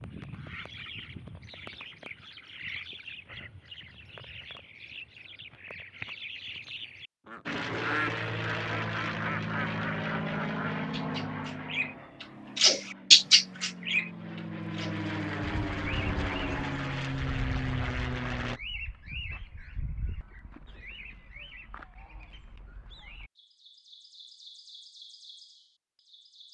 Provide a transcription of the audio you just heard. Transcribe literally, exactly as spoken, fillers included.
(no speech)